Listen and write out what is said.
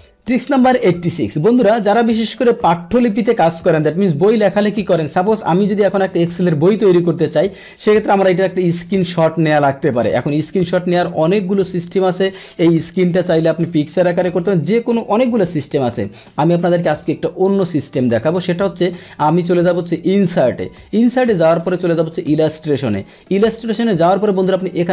Tricks number 86 বন্ধুরা যারা বিশেষ করে পাঠ্যলিপিতে কাজ করেন, দ্যাট মিনস বই লেখালেখি করেন, সাপোজ আমি যদি এখন একটা এক্সেলের বই তৈরি করতে চাই, সেক্ষেত্রে আমরা এটা একটা স্ক্রিনশট নেওয়া লাগতে পারে। এখন স্ক্রিনশট নেওয়ার অনেকগুলো সিস্টেম আছে। এই স্ক্রিনটা চাইলে আপনি পিকচার আকারে করতে পারেন, যে কোনো অনেকগুলো সিস্টেম আছে। আমি আপনাদেরকে আজকে একটা অন্য সিস্টেম দেখাবো, সেটা হচ্ছে আমি চলে যাব হচ্ছে ইনসার্টে যাওয়ার পরে চলে যাব হচ্ছে ইলাস্ট্রেশনে যাওয়ার পরে বন্ধুরা আপনি